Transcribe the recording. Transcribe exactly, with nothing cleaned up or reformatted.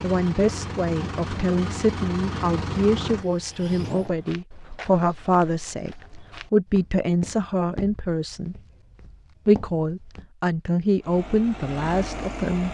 One best way of telling Sydney how dear she was to him already, for her father's sake, would be to answer her in person. Recall until he opened the last of them